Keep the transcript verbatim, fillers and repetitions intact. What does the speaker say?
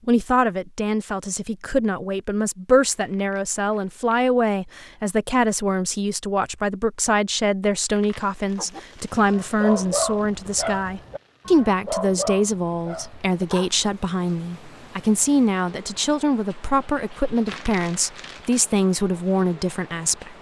When he thought of it, Dan felt as if he could not wait, but must burst that narrow cell and fly away, as the caddis-worms he used to watch by the brookside shed their stony coffins, to climb the ferns and soar into the sky. Looking back to those days of old, ere the gate shut behind me, I can see now that to children with the proper equipment of parents, these things would have worn a different aspect.